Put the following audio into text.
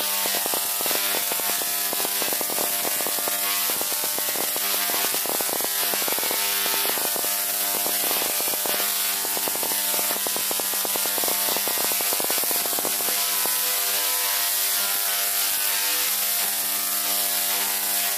(no speech)